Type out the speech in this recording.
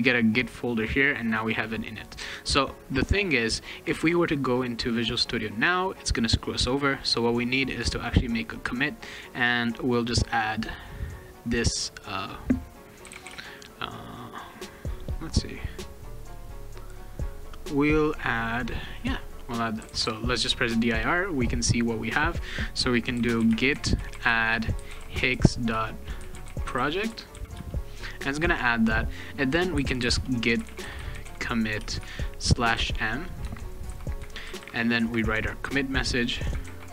get a Git folder here, and now we have an init. So the thing is, if we were to go into Visual Studio now, it's going to screw us over. So what we need is to actually make a commit, and we'll just add this let's see, we'll add that. So let's just press dir. We can see what we have. So we can do git add hix.project, and it's gonna add that, and then we can just git commit /m, and then we write our commit message.